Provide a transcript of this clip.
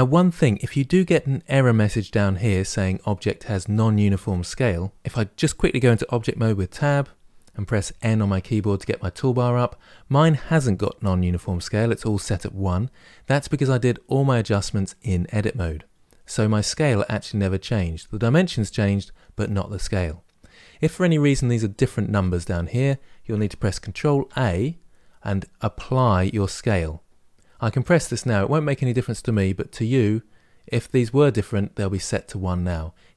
Now one thing, if you do get an error message down here saying object has non-uniform scale, if I just quickly go into object mode with tab and press N on my keyboard to get my toolbar up, mine hasn't got non-uniform scale, it's all set at 1. That's because I did all my adjustments in edit mode. So my scale actually never changed. The dimensions changed, but not the scale. If for any reason these are different numbers down here, you'll need to press Ctrl A and apply your scale. I can press this now, it won't make any difference to me, but to you, if these were different, they'll be set to 1 now.